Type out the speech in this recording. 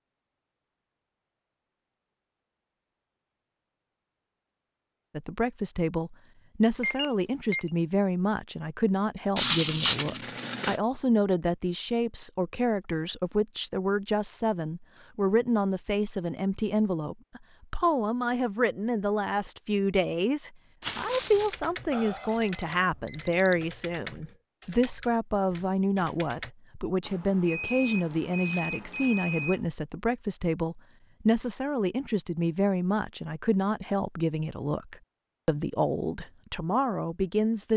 At the breakfast table necessarily interested me very much, and I could not help giving it a look. I also noted that these shapes or characters, of which there were just 7, were written on the face of an empty envelope. "Poem I have written in the last few days. I feel something is going to happen very soon." This scrap of I knew not what, but which had been the occasion of the enigmatic scene I had witnessed at the breakfast table, necessarily interested me very much, and I could not help giving it a look. Of the old, "Tomorrow begins the